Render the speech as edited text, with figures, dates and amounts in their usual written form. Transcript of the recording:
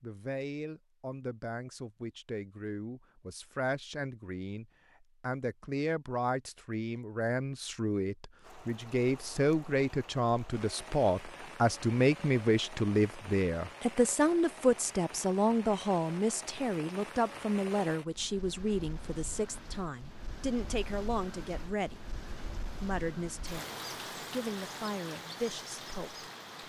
The vale on the banks of which they grew was fresh and green, and a clear bright stream ran through it, which gave so great a charm to the spot as to make me wish to live there. At the sound of footsteps along the hall, Miss Terry looked up from the letter which she was reading for the 6th time. "Didn't take her long to get ready," muttered Miss Terry, giving the fire a vicious poke.